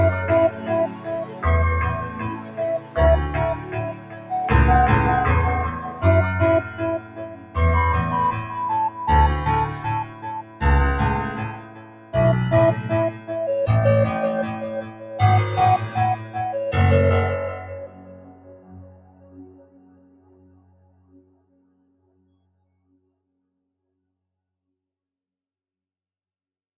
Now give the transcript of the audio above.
(no speech)